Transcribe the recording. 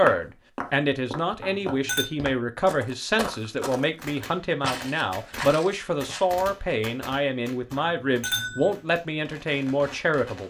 bird, and it is not any wish that he may recover his senses that will make me hunt him out now, but a wish for the sore pain I am in with my ribs won't let me entertain more charitable